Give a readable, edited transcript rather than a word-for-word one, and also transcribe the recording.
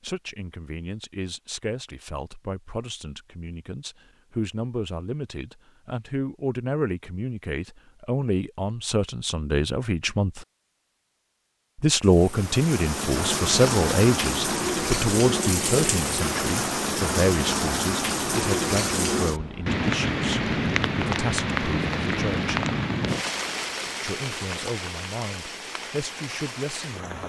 Such inconvenience is scarcely felt by Protestant communicants, whose numbers are limited and who ordinarily communicate only on certain Sundays of each month. This law continued in force for several ages, but towards the 13th century, for various causes, it had gradually grown into disuse, with the tacit approval of the Church. Your influence over my mind, lest you should lessen my